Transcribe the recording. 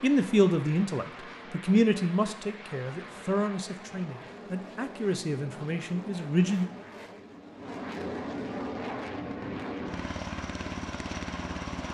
In the field of the intellect, the community must take care that thoroughness of training and accuracy of information is rigid.